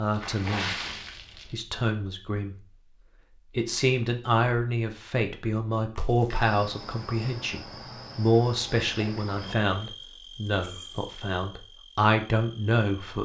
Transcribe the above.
tonight. His tone was grim. It seemed an irony of fate beyond my poor powers of comprehension, more especially when I found, no, not found, I don't know for